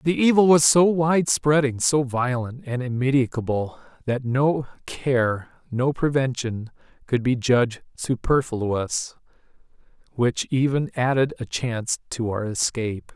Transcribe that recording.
The evil was so widespreading, so violent and immedicable, that no care, no prevention could be judged superfluous, which even added a chance to our escape.